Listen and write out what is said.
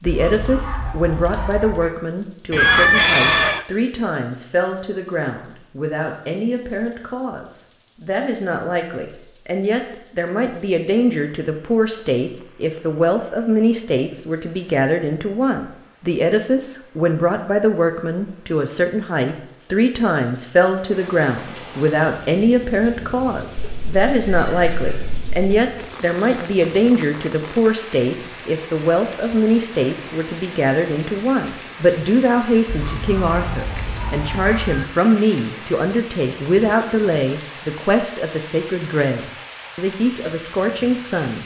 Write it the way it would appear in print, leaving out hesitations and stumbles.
The edifice, when brought by the workmen to a certain height, 3 times fell to the ground, without any apparent cause. That is not likely, and yet there might be a danger to the poor state if the wealth of many states were to be gathered into one. The edifice, when brought by the workmen to a certain height, 3 times fell to the ground, without any apparent cause. That is not likely, and yet there might be a danger to the poor state if the wealth of many states were to be gathered into one. But do thou hasten to King Arthur, and charge him from me to undertake without delay the quest of the sacred Grail. The heat of a scorching sun